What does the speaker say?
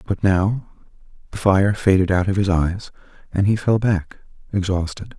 But now the fire faded out of his eyes, and he fell back, exhausted.